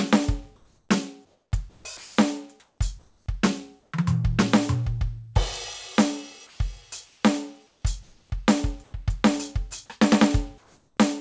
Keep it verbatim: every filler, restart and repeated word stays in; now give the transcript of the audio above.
(no speech)